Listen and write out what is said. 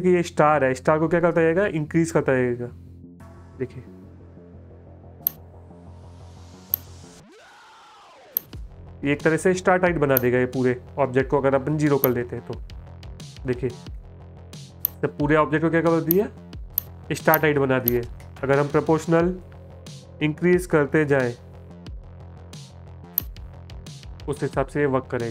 कि ये स्टार है, स्टार को क्या करता जाएगा, इंक्रीज करता जाएगा। देखिए ये एक तरह से स्टार टाइट बना देगा ये पूरे ऑब्जेक्ट को, अगर अपन 0 कर लेते हैं तो। देखिए तो पूरे ऑब्जेक्ट को क्या कर दिया, स्टार टाइट बना दिए। अगर हम प्रोपोर्शनल इंक्रीज करते जाएं उस हिसाब से ये वर्क करेगा।